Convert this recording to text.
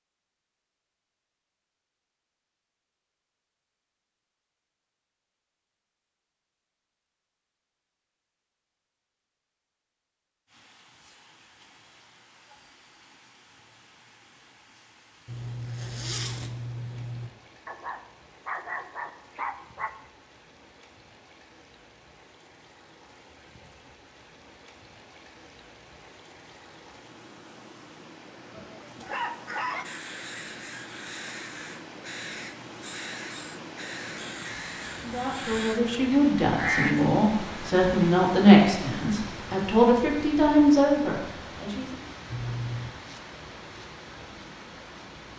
Doctor, whether she would dance any more. Certainly not the next dance. I've told her 50 times over, and she's